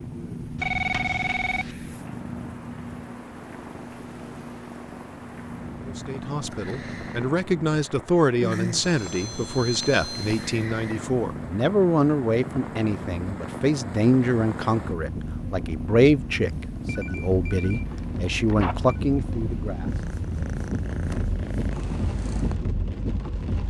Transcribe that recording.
State Hospital and recognized authority on insanity before his death in 1894. Never run away from anything, but face danger and conquer it, like a brave chick, said the old biddy as she went clucking through the grass.